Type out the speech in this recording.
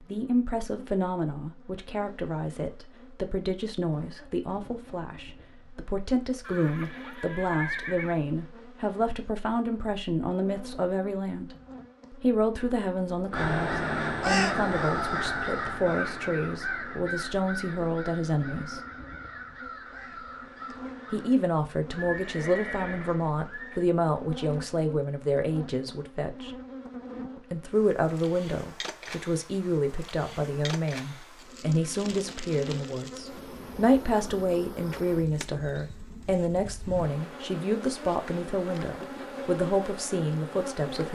The impressive phenomena which characterize it, the prodigious noise, the awful flash, the portentous gloom, the blast, the rain, have left a profound impression on the myths of every land. He rode through the heavens on the clouds, and the thunderbolts which split the forest trees were the stones he hurled at his enemies. He even offered to mortgage his little farm in Vermont for the amount which young slave women of their ages would fetch, and threw it out of the window, which was eagerly picked up by the young man, and he soon disappeared in the woods. Night passed away in dreariness to her, and the next morning she viewed the spot beneath her window, with the hope of seeing the footsteps of